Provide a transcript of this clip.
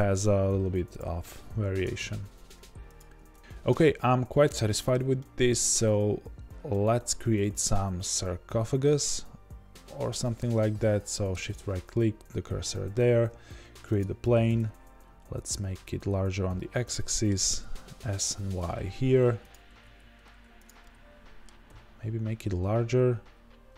has a little bit of variation. Okay, I'm quite satisfied with this, so let's create some sarcophagus or something like that. So shift right click, the cursor there, create the plane. Let's make it larger on the x-axis, S and Y here. Maybe make it larger.